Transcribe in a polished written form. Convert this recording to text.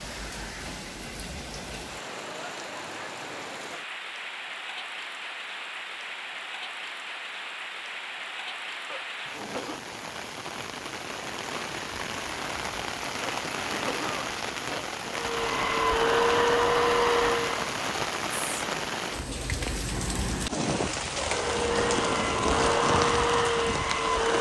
(no speech)